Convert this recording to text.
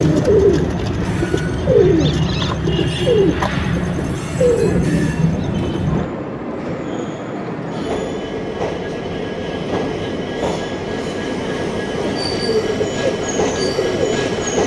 (no speech)